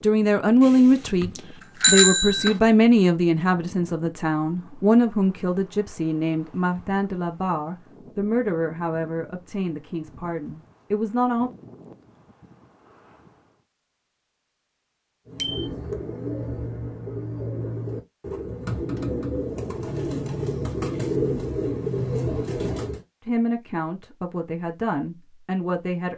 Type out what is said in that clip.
During their unwilling retreat, they were pursued by many of the inhabitants of the town, one of whom killed a gypsy named Martin de la Barre. The murderer, however, obtained the king's pardon. It was not all. Him an account of what they had done and what they had